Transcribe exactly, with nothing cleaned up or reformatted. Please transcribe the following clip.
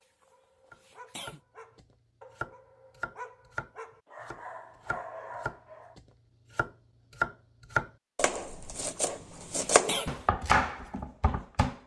(no speech)